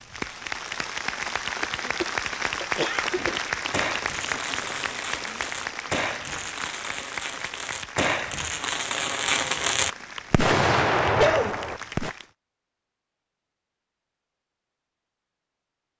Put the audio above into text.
(no speech)